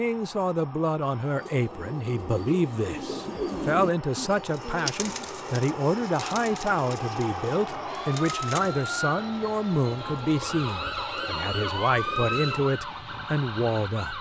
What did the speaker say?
When the king saw the blood on her apron, he believed this, fell into such a passion that he ordered a high tower to be built, in which neither sun nor moon could be seen, and had his wife put into it and walled up.